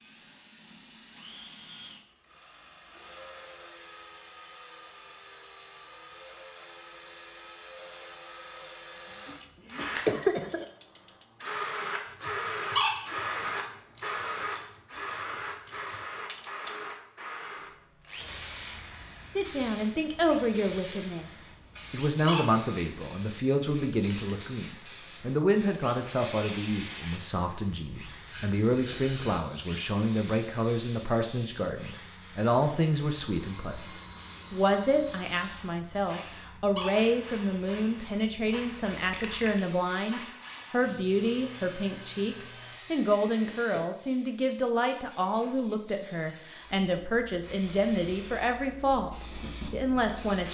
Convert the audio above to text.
Sit down and think over your wickedness. It was now the month of April, and the fields were beginning to look green, and the wind had got itself out of the east and was soft and genial, and the early spring flowers were showing their bright colors in the parsonage garden, and all things were sweet and pleasant. Was it, I asked myself, a ray from the moon penetrating some aperture in the blind? Her beauty, her pink cheeks, and golden curls seemed to give delight to all who looked at her, and to purchase indemnity for every fault, unless one